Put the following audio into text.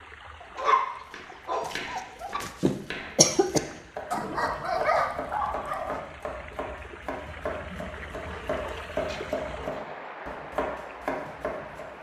(no speech)